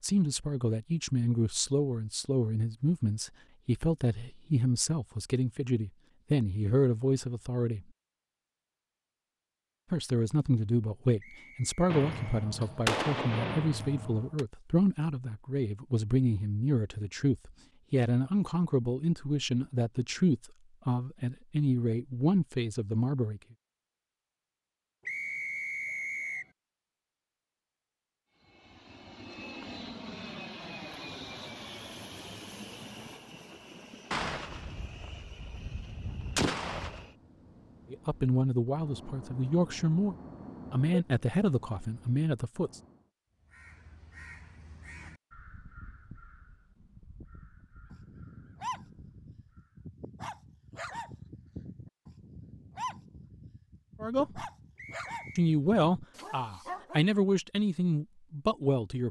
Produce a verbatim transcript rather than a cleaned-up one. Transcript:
It seemed to Spargo that each man grew slower and slower in his movements. He felt that he himself was getting fidgety. Then he heard a voice of authority. First, there was nothing to do but wait, and Spargo occupied himself by reflecting that every spadeful of earth thrown out of that grave was bringing him nearer to the truth. He had an unconquerable intuition that the truth of, at any rate, one phase of the Marbury case. Up in one of the wildest parts of the Yorkshire moor. A man at the head of the coffin, a man at the foot. Spargo? Wishing you well? Ah, I never wished anything but well to your